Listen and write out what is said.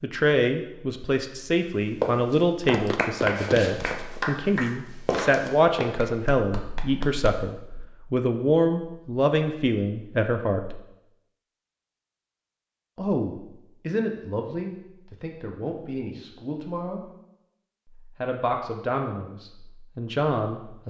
The tray was placed safely on a little table beside the bed, and Katy sat watching Cousin Helen eat her supper, with a warm, loving feeling at her heart. "Oh, isn't it lovely to think there won't be any school tomorrow?" had a box of dominoes, and John, a